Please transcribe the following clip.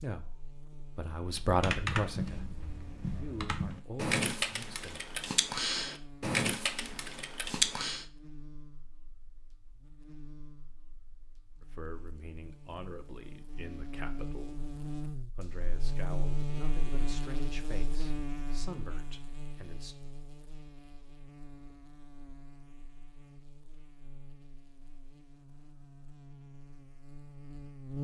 Yeah, but I was brought up in Corsica. You are old. Prefer remaining honorably in the capital. Andreas scowled, nothing but a strange face, sunburnt, and